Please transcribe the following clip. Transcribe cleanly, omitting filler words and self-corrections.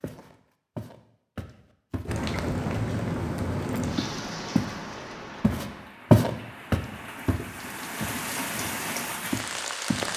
(no speech)